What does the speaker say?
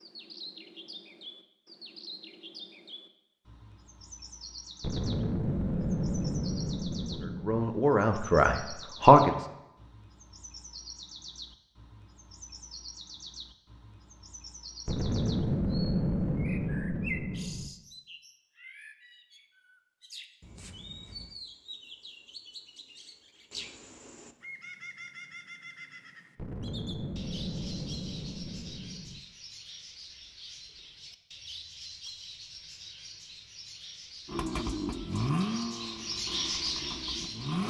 Groan or outcry. Hawkins.